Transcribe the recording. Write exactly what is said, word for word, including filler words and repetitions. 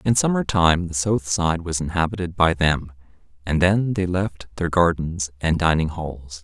In summertime the south side was inhabited by them, and then they left their gardens and dining halls.